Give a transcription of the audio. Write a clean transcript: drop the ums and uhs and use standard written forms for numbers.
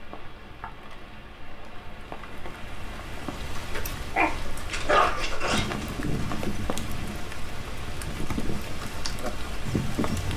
(no speech)